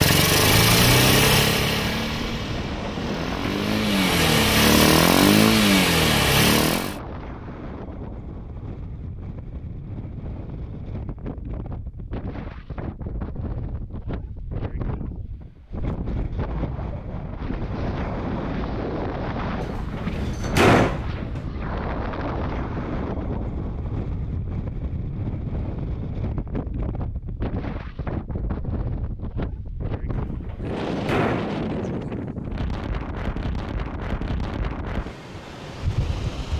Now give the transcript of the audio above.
(no speech)